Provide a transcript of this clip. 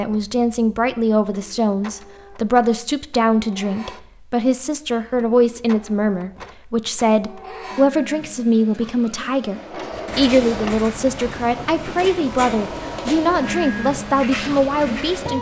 was dancing brightly over the stones. The brother stooped down to drink, but his sister heard a voice in its murmur, which said, "Whoever drinks of me will become a tiger." Eagerly the little sister cried, "I pray thee, brother, do not drink, lest thou become a wild beast and